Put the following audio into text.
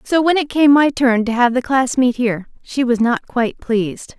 So when it came my turn to have the class meet here, she was not quite pleased.